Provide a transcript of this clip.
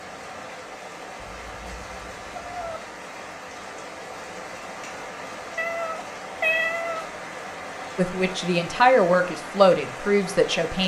with which the entire work is floated proves that Chopin